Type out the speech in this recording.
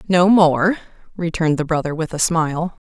"No more," returned the brother with a smile.